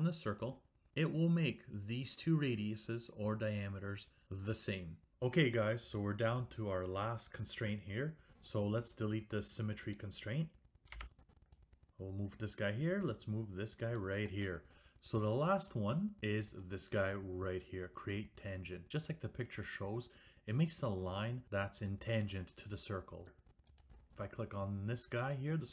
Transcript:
on the circle, it will make these two radiuses or diameters the same. Okay guys, so we're down to our last constraint here. So let's delete the symmetry constraint. We'll move this guy here. Let's move this guy right here. So the last one is this guy right here, create tangent. Just like the picture shows, it makes a line that's in tangent to the circle. If I click on this guy here, the